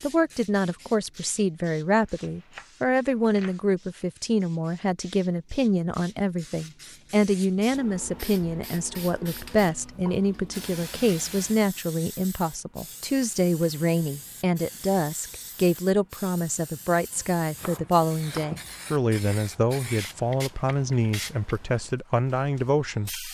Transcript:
The work did not, of course, proceed very rapidly, for everyone in the group of 15 or more had to give an opinion on everything, and a unanimous opinion as to what looked best in any particular case was naturally impossible. Tuesday was rainy, and at dusk gave little promise of a bright sky for the following day. Early then, as though he had fallen upon his knees and protested undying devotion,